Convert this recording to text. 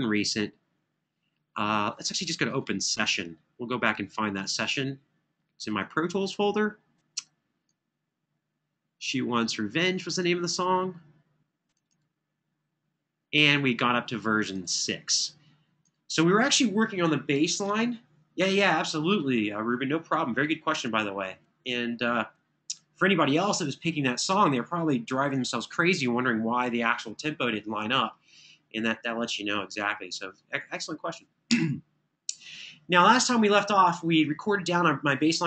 recent. Let's actually just go to open session. We'll go back and find that session. It's in my Pro Tools folder. She Wants Revenge was the name of the song. And we got up to version 6. So we were actually working on the bass line. Yeah, absolutely, Ruben, no problem. Very good question, by the way. And for anybody else that was picking that song, they're probably driving themselves crazy wondering why the actual tempo didn't line up. And that lets you know exactly. So excellent question. Now, last time we left off, we recorded down my bass line.